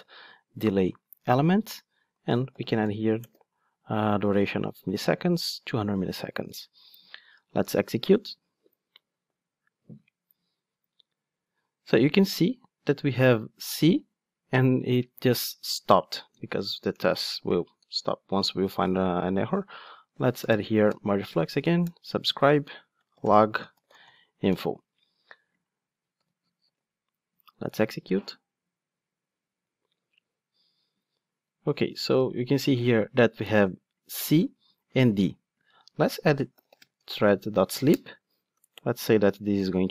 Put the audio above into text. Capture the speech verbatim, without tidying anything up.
delay element, and we can add here uh, duration of milliseconds, two hundred milliseconds. Let's execute. So you can see that we have C, and it just stopped because the test will stop once we find uh, an error. Let's add here merge flags again, subscribe, log, info. Let's execute. Okay, so you can see here that we have C and D. Let's add thread.sleep. Let's say that this is going